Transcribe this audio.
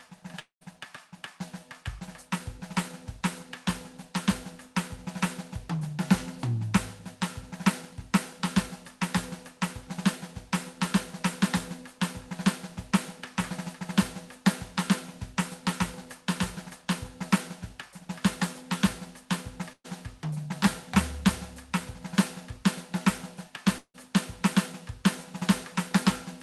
(no speech)